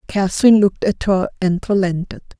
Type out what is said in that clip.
Catherine looked at her and relented.